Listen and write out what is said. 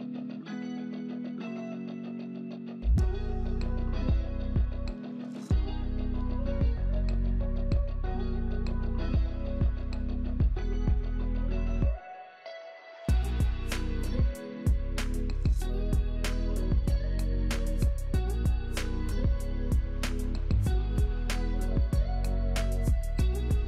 (no speech)